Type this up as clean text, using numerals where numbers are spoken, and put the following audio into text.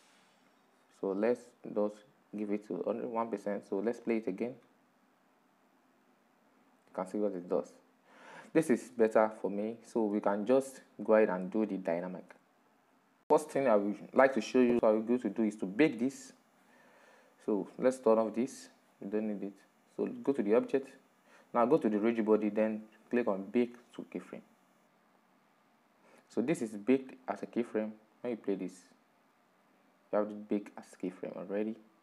So let's just give it to 1%. So let's play it again. You can see what it does. This is better for me, so we can just go ahead and do the dynamic. First thing I would like to show you how we're going to do is to bake this. So let's turn off this. We don't need it. So go to the object. Now go to the rigid body, then click on bake to keyframe. So this is baked as a keyframe. When you play this, you have to bake as a keyframe already.